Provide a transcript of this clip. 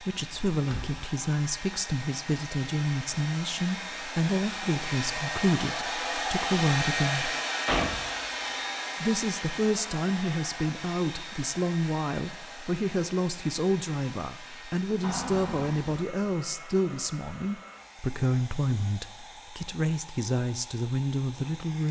Richard Swiveller kept his eyes fixed on his visitor during its narration, and directly it was concluded, took the word again. This is the first time he has been out this long while, for he has lost his old driver, and wouldn't stir for anybody else till this morning. Recurring Clement. Kit raised his eyes to the window of the little room.